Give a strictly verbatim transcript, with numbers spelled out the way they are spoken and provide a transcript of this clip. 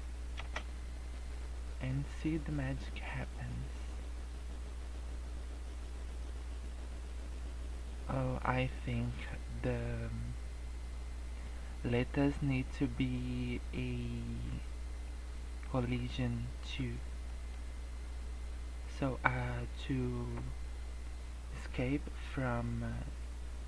and see the magic happens. Oh, I think the letters need to be a collision too. So uh, to escape from uh,